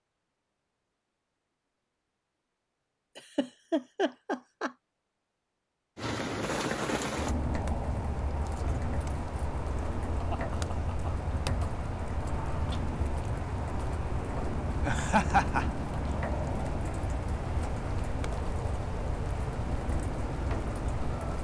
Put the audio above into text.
(no speech)